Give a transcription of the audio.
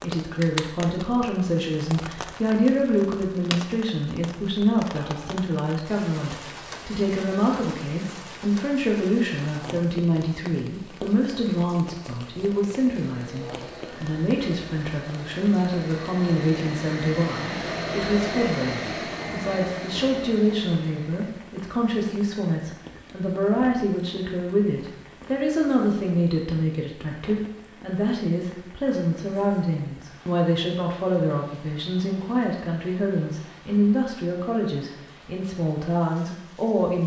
It created quanticotum socialism. The idea of local administration is pushing up that of centralized government. To take a remarkable case, in the French Revolution of 1793, the most advanced party was centralizing. In the latest French Revolution, that of the Commune of 1871, it was federal. Besides the short duration of labor, its conscious usefulness, and the variety which should go with it, there is another thing needed to make it attractive, and that is pleasant surroundings, where they should not follow their occupations in quiet country homes, in industrial colleges, in small towns, or in